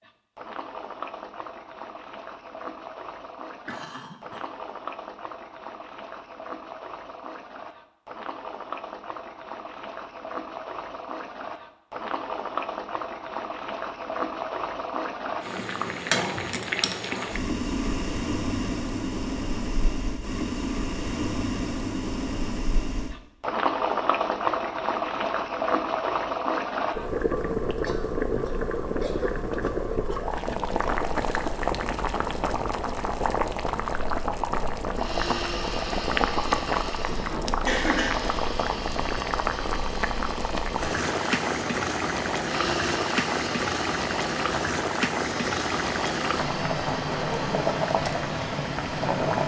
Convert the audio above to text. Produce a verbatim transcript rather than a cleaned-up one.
(no speech)